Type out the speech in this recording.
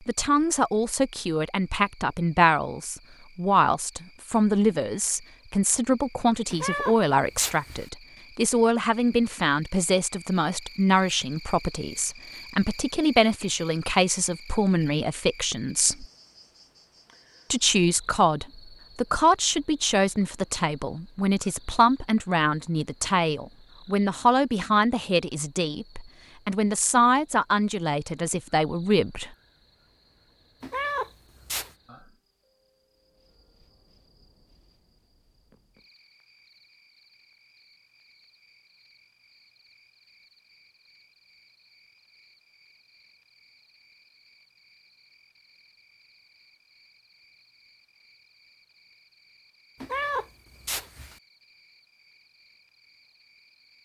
The tongues are also cured and packed up in barrels, whilst, from the livers, considerable quantities of oil are extracted, this oil having been found possessed of the most nourishing properties, and particularly beneficial in cases of pulmonary affections. To choose cod. The cod should be chosen for the table when it is plump and round near the tail, when the hollow behind the head is deep, and when the sides are undulated as if they were ribbed.